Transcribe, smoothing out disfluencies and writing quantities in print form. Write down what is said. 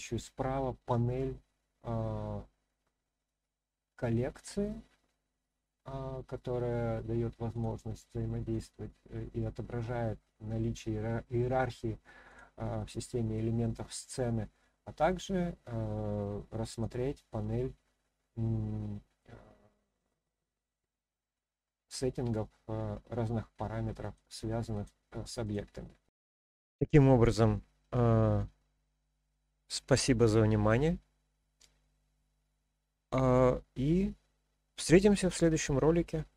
чуть справа панель коллекции, которая дает возможность взаимодействовать и отображает наличие иерархии в системе элементов сцены, а также рассмотреть панель сеттингов разных параметров, связанных с объектами. Таким образом, спасибо за внимание. И встретимся в следующем ролике.